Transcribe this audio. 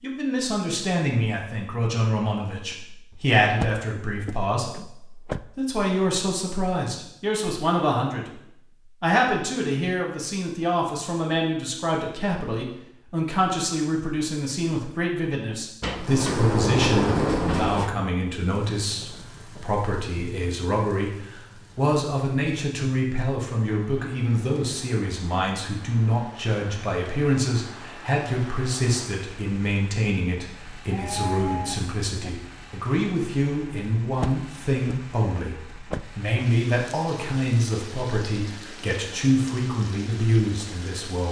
You've been misunderstanding me, I think, Rodyon Romanovich, he added after a brief pause. That's why you are so surprised. Yours was one of 100. I happened, too, to hear of the scene at the office from a man who described it capitally, unconsciously reproducing the scene with great vividness. This proposition, now coming into notice, property is robbery, was of a nature to repel from your book even those serious minds who do not judge by appearances, had you persisted in maintaining it in its rude simplicity. Agree with you in one thing only, namely that all kinds of property get too frequently abused in this world.